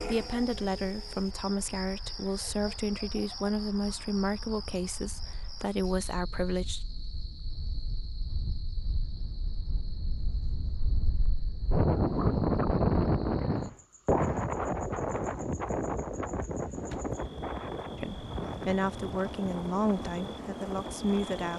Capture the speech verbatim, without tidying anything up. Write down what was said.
The appended letter from Thomas Garrett will serve to introduce one of the most remarkable cases that it was our privilege. And after working a long time, had the lock smoothed out.